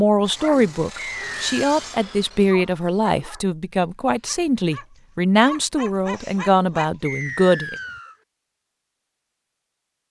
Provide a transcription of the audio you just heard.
moral storybook. She ought at this period of her life to have become quite saintly, renounced the world and gone about doing good.